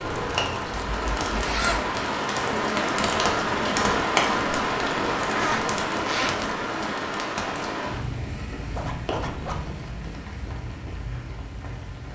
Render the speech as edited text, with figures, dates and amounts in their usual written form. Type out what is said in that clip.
(no speech)